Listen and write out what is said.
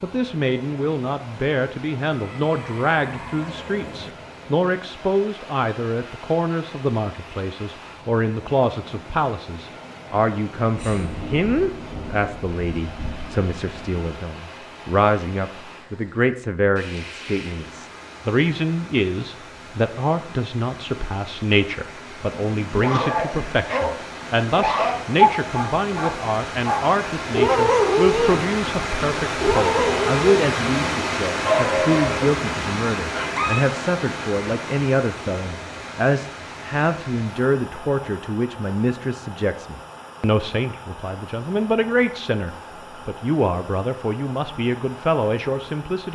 But this maiden will not bear to be handled, nor dragged through the streets, nor exposed either at the corners of the marketplaces, or in the closets of palaces. "Are you come from him?" asked the lady. So Mr. Steele went on, rising up with a great severity and stateliness. "The reason is that art does not surpass nature, but only brings it to perfection. And thus, nature combined with art, and art with nature, will produce a perfect poet. I would, as we used to say, have pleaded guilty to the murder, and have suffered for it like any other felon, as have to endure the torture to which my mistress subjects me." "No saint," replied the gentleman, "but a great sinner. But you are, brother, for you must be a good fellow, as your simplicity